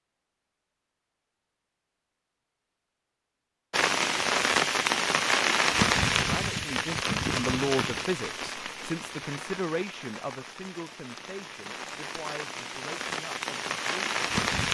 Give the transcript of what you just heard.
Radically different from the laws of physics, since the consideration of a single sensation requires the breaking up of the